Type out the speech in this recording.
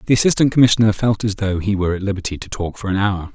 The Assistant Commissioner felt as though he were at liberty to talk for an hour.